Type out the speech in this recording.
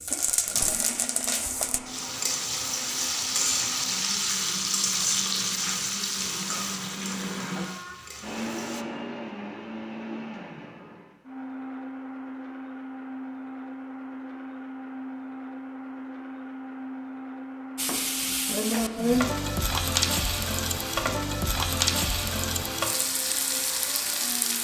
(no speech)